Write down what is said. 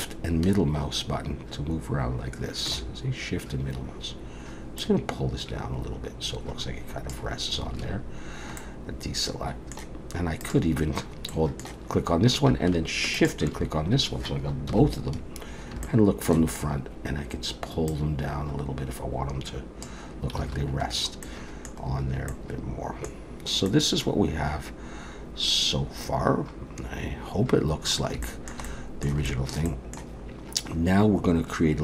and middle mouse button to move around like this. See, shift and middle mouse. I'm just going to pull this down a little bit so it looks like it kind of rests on there. And deselect. And I could even click on this one and then shift and click on this one. So I got both of them. And look from the front, and I can pull them down a little bit if I want them to look like they rest on there a bit more. So this is what we have so far. I hope it looks like the original thing. Now we're going to create